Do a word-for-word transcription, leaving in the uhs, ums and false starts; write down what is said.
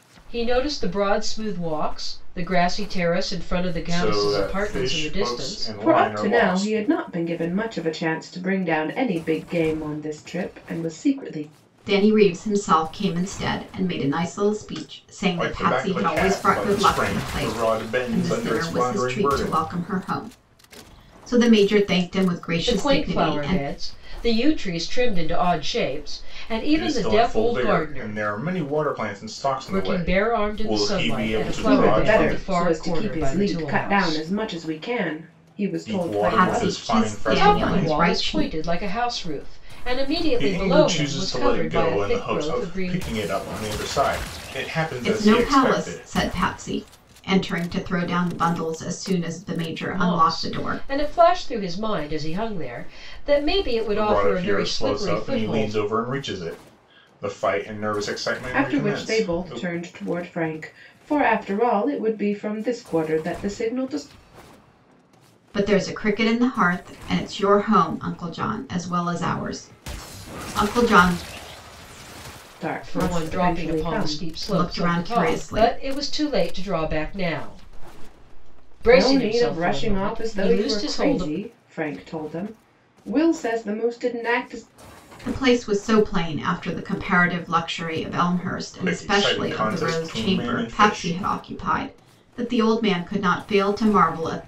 He noticed the broad, smooth walks, the grassy terrace in front of the Countess's so apartments in the distance. For up to now, he had not been given much of a chance to bring down any big game on this trip, and was secretly. Danny Reeves himself came instead and made a nice little speech, saying that Patsy had always brought good luck to the place, and this dinner was his treat to welcome her home. So the Major thanked him with gracious dignity. The quaint flower beds, the yew trees trimmed into odd shapes, and even the deaf old gardener, and there are many water plants and stalks in the way. Working bare-armed in the sunlight at a flower bed at the far corner by the lead cut down as much as we can. He was told by Patsy kissed Danny on his right cheek. Pointed like a house roof, and immediately below him was covered by a thick growth of green. Picking it up on the other side. It happens as he expected. It's no palace, said Patsy, entering to throw down the bundles as soon as the Major unlocked the door. And it flashed through his mind as he hung there that maybe it would offer a very slippery foothold. And he leans over and reaches it. The fight and nervous excitement After recommence. which they both turned toward Frank, for after all, it would be from this quarter that the signal to... But there's a cricket in the hearth, and it's your home, Uncle John, as well as ours. Uncle John... Dark for one dropping upon the steep slopes looked around curiously. But it was too late to draw back now. Bracing no himself of rushing off as though he were crazy, Frank told them. Will says the moose didn't act as... The place was so plain after the comparative luxury of Elmhurst, and especially of the Rose Chamber Patsy had occupied, that the old man could not fail to marvel at